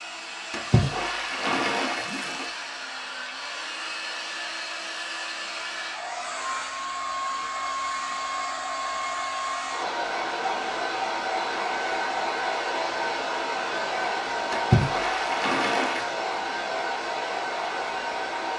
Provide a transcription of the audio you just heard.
(no speech)